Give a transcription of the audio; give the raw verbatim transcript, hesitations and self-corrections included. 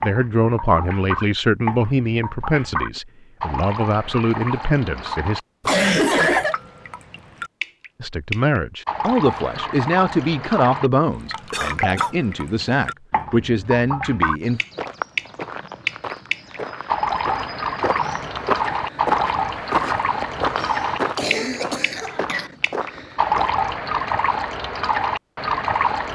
There had grown upon him lately certain bohemian propensities, a love of absolute independence in his stick to marriage. All the flesh is now to be cut off the bones and packed into the sack, which is then to be in